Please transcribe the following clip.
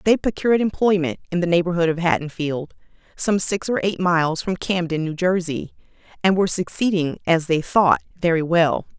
They procured employment in the neighborhood of Haddonfield, some 6 or 8 miles from Camden, New Jersey, and were succeeding, as they thought, very well.